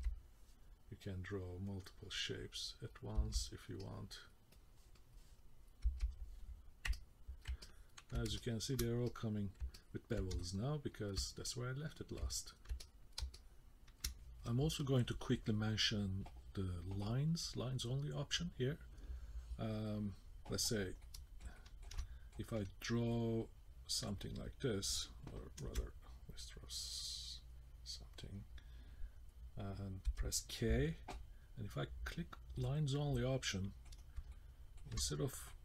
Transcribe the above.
You can draw multiple shapes at once if you want. As you can see, they're all coming with bevels now, because that's where I left it last. I'm also going to quickly mention the lines only option here. Let's say if I draw something like this, or rather let's draw something and press K, and if I click lines only option, instead of